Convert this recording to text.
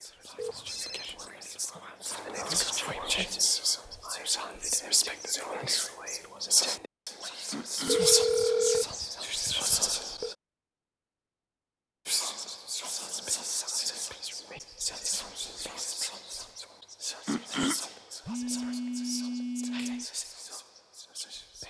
(no speech)